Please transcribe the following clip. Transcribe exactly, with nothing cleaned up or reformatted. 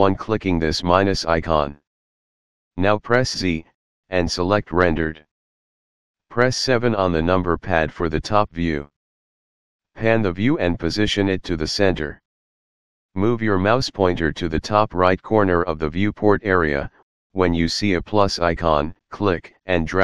on clicking this minus icon. Now press Z, and select Rendered. Press seven on the number pad for the top view. Pan the view and position it to the center. Move your mouse pointer to the top right corner of the viewport area. When you see a plus icon, click and drag.